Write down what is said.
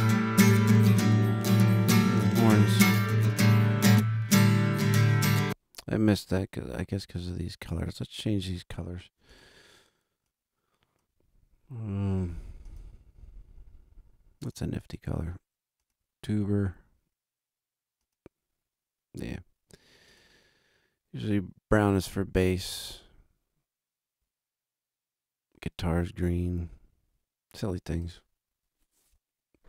Horns. I missed that, I guess because of these colors. Let's change these colors. That's a nifty color. Tuber. Yeah. Usually brown is for bass. Guitar's green. Silly things.